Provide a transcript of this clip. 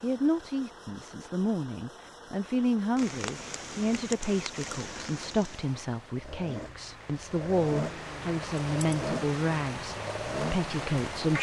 He had not eaten since the morning, and feeling hungry, he entered a pastry course and stuffed himself with cakes. Against the wall hung some lamentable rags, petticoats and